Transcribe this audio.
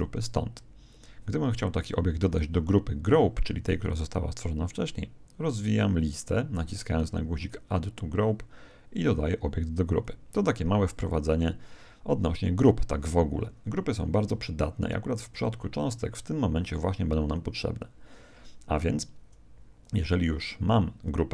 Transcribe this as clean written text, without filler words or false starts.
grupy stąd. Gdybym chciał taki obiekt dodać do grupy group, czyli tej, która została stworzona wcześniej, rozwijam listę, naciskając na guzik Add to Group i dodaję obiekt do grupy. To takie małe wprowadzenie odnośnie grup, tak w ogóle. Grupy są bardzo przydatne i akurat w przypadku cząstek w tym momencie właśnie będą nam potrzebne. A więc, jeżeli już mam grupę,